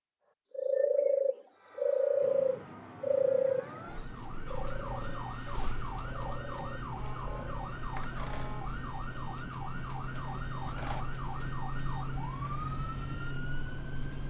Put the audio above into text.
(no speech)